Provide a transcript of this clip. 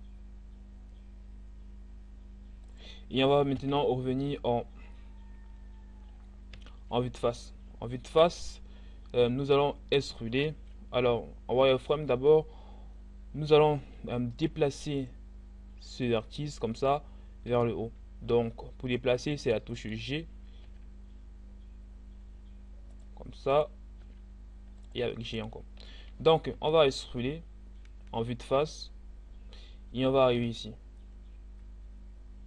Et on va maintenant revenir en vue de face. En vue de face, nous allons extruder. Alors, en wireframe d'abord, nous allons déplacer ce vertice comme ça vers le haut. Donc, pour déplacer, c'est la touche G. Comme ça. Et avec G encore. Donc, on va extruder en vue de face. Et on va arriver ici.